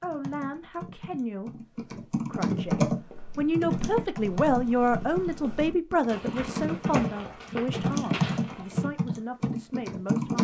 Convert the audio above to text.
"Oh, Lamb, how can you?" cried Jane, "when you know perfectly well you're our own little baby brother that we're so fond of." For the sight was enough to dismay the most